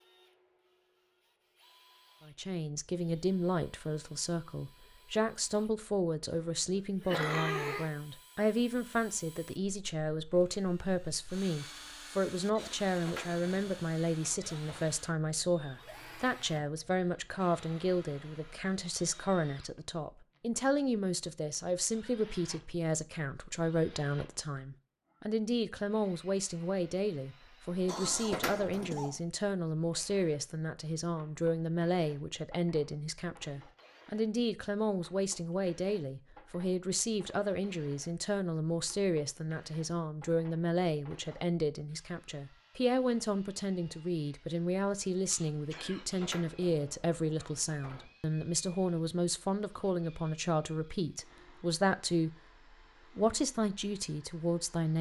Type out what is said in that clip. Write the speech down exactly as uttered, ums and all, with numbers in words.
By chains, giving a dim light for a little circle, Jacques stumbled forwards over a sleeping body lying on the ground. I have even fancied that the easy chair was brought in on purpose for me, for it was not the chair in which I remembered my lady sitting the first time I saw her. That chair was very much carved and gilded, with a countess's coronet at the top. In telling you most of this, I have simply repeated Pierre's account, which I wrote down at the time. And indeed Clement was wasting away daily, for he had received other injuries, internal and more serious than that to his arm, during the melee which had ended in his capture. And indeed Clement was wasting away daily, for he had received other injuries, internal and more serious than that to his arm, during the melee which had ended in his capture. Pierre went on pretending to read, but in reality listening with acute tension of ear to every little sound. And that Mister Horner was most fond of calling upon a child to repeat was that to, "What is thy duty towards thy neighbour?"